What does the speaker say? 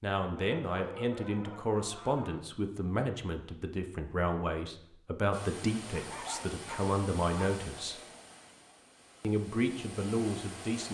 Now and then I have entered into correspondence with the management of the different railways about the defects that have come under my notice. A breach of the laws of decency